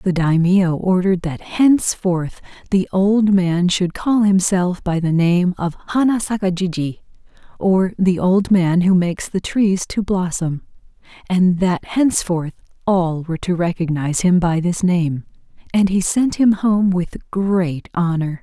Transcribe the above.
The daimyo ordered that henceforth the old man should call himself by the name of Hanasaka Jiji, or the old man who makes the trees to blossom, and that henceforth all were to recognize him by this name. And he sent him home with great honor.